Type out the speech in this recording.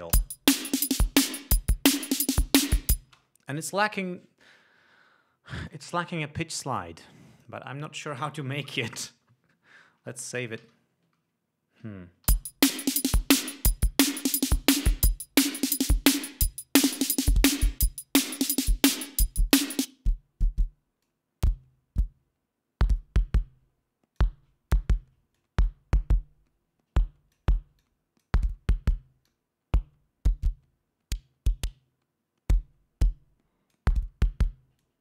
And it's lacking a pitch slide, but I'm not sure how to make it. Let's save it.